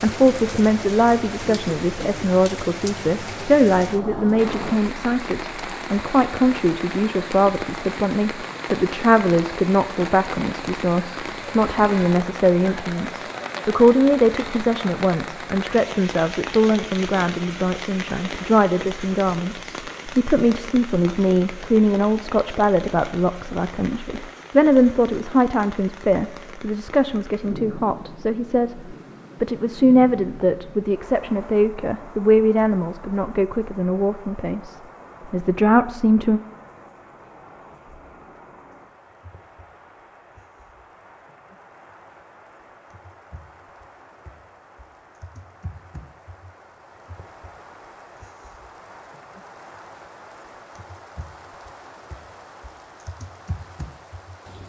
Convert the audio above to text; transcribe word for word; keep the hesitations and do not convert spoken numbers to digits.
and forces commenced a lively discussion of this ethnological feature, so lively that the Major became excited, and quite contrary to his usual suavity said bluntly that the travellers could not fall back on this resource, not having the necessary implements. Accordingly they took possession at once, and stretched themselves at full length on the ground in the bright sunshine, to dry their dripping garments. He put me to sleep on his knee, crooning an old Scotch ballad about the lochs of our country. Glenarvan thought it was high time to interfere, but the discussion was getting too hot, so he said, but it was soon evident that, with the exception of Thaouka, the wearied animals could not go quicker than a walking pace, as the drought seemed to